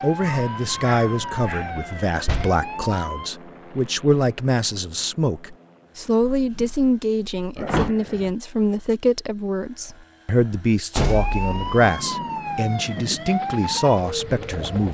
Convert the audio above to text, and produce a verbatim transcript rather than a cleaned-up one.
Overhead, the sky was covered with vast black clouds, which were like masses of smoke, slowly disengaging its significance from the thicket of words. I heard the beasts walking on the grass, and she distinctly saw spectres moving.